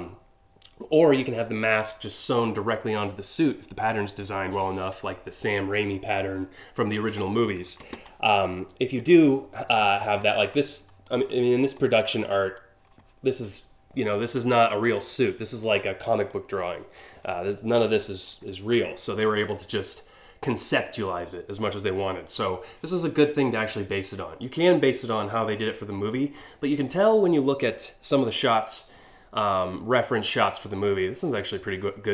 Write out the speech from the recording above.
Or you can have the mask just sewn directly onto the suit if the pattern's designed well enough, like the Sam Raimi pattern from the original movies. If you do have that, like this, I mean, in this production art, this is, you know, this is not a real suit. This is like a comic book drawing. None of this is real. So they were able to just conceptualize it as much as they wanted. So this is a good thing to actually base it on. You can base it on how they did it for the movie, but you can tell when you look at some of the shots, reference shots for the movie. This one's actually pretty good